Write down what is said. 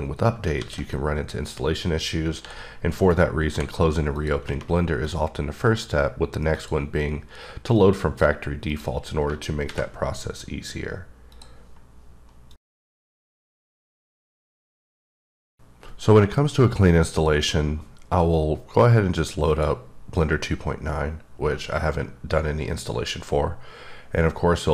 With updates, you can run into installation issues, and for that reason, closing and reopening Blender is often the first step, with the next one being to load from factory defaults in order to make that process easier. So when it comes to a clean installation, I will go ahead and just load up Blender 2.9, which I haven't done any installation for, and of course